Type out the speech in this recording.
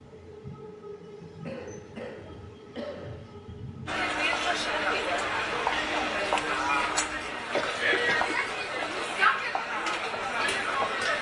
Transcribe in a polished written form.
(no speech)